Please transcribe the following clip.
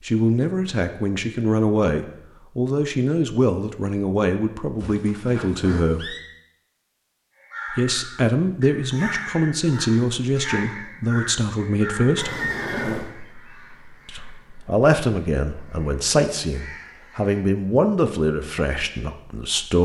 She will never attack when she can run away, although she knows well that running away would probably be fatal to her. Yes, Adam, there is much common sense in your suggestion, though it startled me at first. I left him again and went sightseeing, having been wonderfully refreshed and up in the stove.